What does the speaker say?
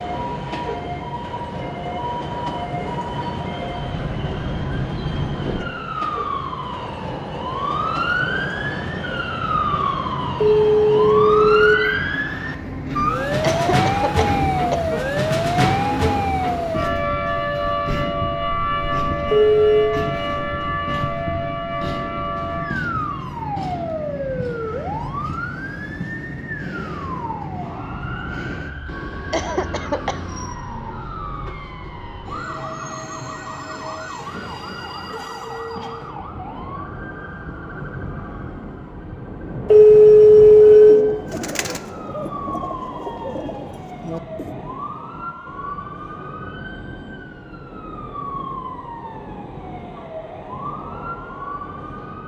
(no speech)